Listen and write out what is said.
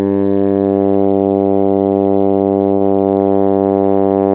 (no speech)